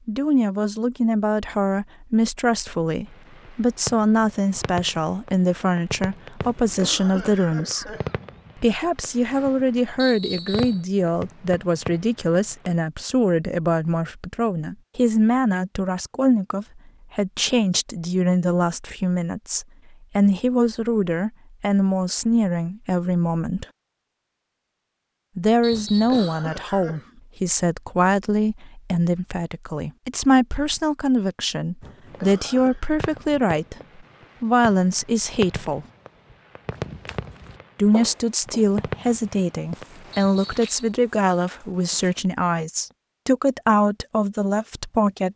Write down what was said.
Dunya was looking about her mistrustfully, but saw nothing special in the furniture or position of the rooms. Perhaps you have already heard a great deal that was ridiculous and absurd about Marfa Petrovna. His manner to Raskolnikov had changed during the last few minutes, and he was ruder and more sneering every moment. "There is no one at home," he said quietly and emphatically. "It's my personal conviction that you are perfectly right. Violence is hateful." Dunya stood still, hesitating, and looked at Svidrigailov with searching eyes, took it out of the left pocket